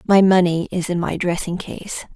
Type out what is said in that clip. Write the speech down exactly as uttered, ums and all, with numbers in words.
My money is in my dressing case.